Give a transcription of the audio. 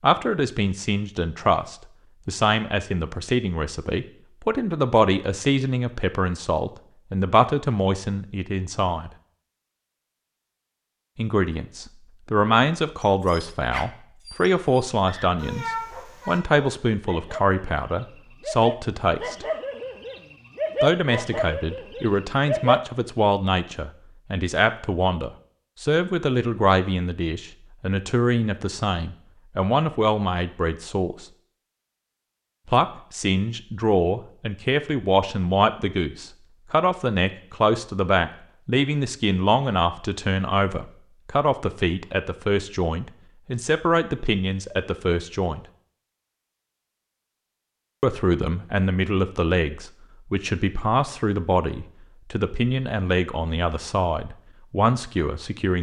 After it has been singed and trussed, the same as in the preceding recipe, put into the body a seasoning of pepper and salt, and the butter to moisten it inside. Ingredients: the remains of cold roast fowl, 3 or 4 sliced onions, 1 tablespoonful of curry powder, salt to taste. Though domesticated, it retains much of its wild nature and is apt to wander. Serve with a little gravy in the dish, and a tureen of the same, and 1 of well-made bread sauce. Pluck, singe, draw, and carefully wash and wipe the goose. Cut off the neck close to the back, leaving the skin long enough to turn over. Cut off the feet at the first joint, and separate the pinions at the first joint. Through them and the middle of the legs, which should be passed through the body, to the pinion and leg on the other side, 1 skewer securing